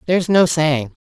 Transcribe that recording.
There's no saying.